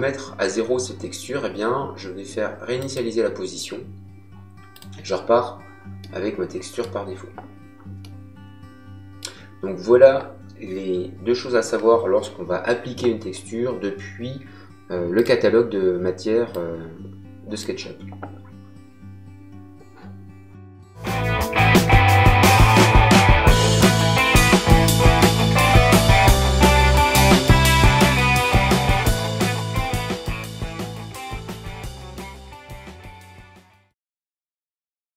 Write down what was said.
Mettre à 0 cette texture, eh bien, je vais faire réinitialiser la position. Je repars avec ma texture par défaut. Donc voilà les deux choses à savoir lorsqu'on va appliquer une texture depuis le catalogue de matière de SketchUp.